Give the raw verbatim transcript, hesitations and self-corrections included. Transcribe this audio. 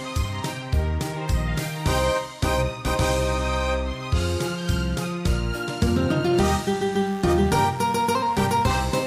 (no speech)